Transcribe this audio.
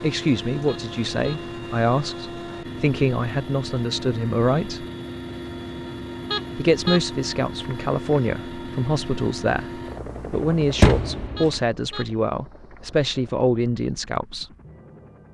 "Excuse me, what did you say?" I asked, thinking I had not understood him aright. "He gets most of his scalps from California, from hospitals there, but when he is shot, horsehair does pretty well, especially for old Indian scalps."